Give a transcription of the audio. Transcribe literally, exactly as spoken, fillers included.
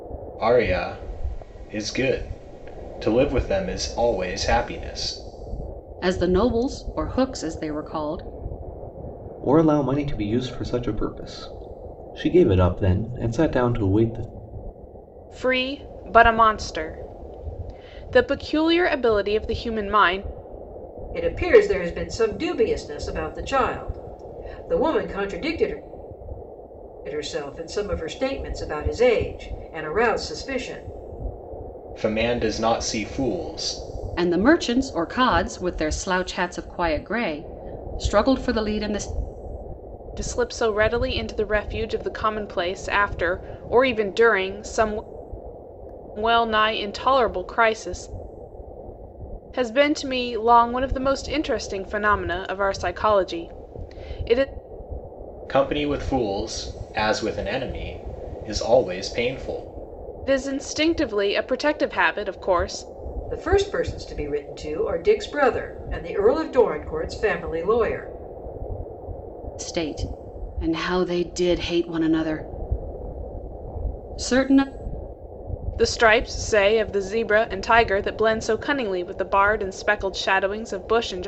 Arya is good. To live with them is always happiness. As the nobles, or hooks as they were called, or allow money to be used for such a purpose. She gave it up then, and sat down to await the free, but a monster. The peculiar ability of the human mind. It appears there has been some dubiousness about the child. The woman contradicted her herself in some of her statements about his age, and aroused suspicion. If a man does not see fools. And the merchants, or cods, with their slouch hats of quiet gray, struggled for the lead in this to slip so readily into the refuge of the commonplace after, or even during, some well-nigh intolerable crisis, has been to me long one of the most interesting phenomena of our psychology. It is company with fools, as with an enemy, is always painful. It is instinctively a protective habit, of course. The first persons to be written to are Dick's brother and the Earl of Dorincourt's family lawyer. State, and how they did hate one another. Certain the stripes, say, of the zebra and tiger that blend so cunningly with the barred and speckled shadowings of bush and